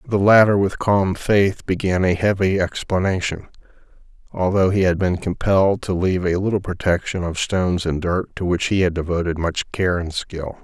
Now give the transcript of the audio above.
The latter, with calm faith, began a heavy explanation. Although he had been compelled to leave a little protection of stones and dirt to which he had devoted much care and skill.